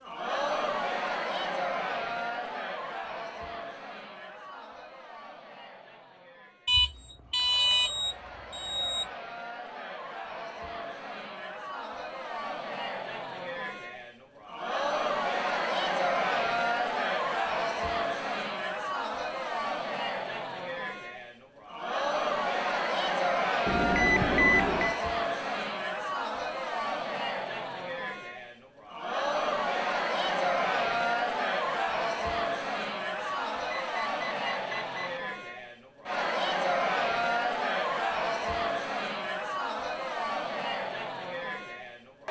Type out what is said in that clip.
(no speech)